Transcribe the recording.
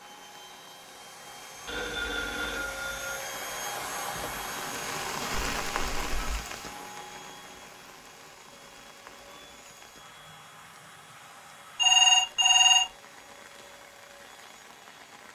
(no speech)